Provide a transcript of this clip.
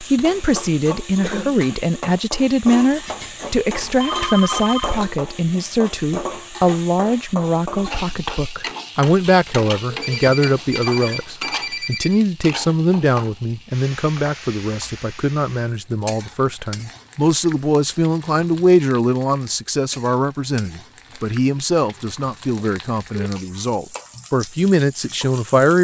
He then proceeded in a hurried and agitated manner to extract from a side pocket in his surtout a large morocco pocket-book. I went back, however, and gathered up the other relics, intending to take some of them down with me, and then come back for the rest if I could not manage them all the first time. Most of the boys feel inclined to wager a little on the success of our representative, but he himself does not feel very confident of the result. For a few minutes it shone a fiery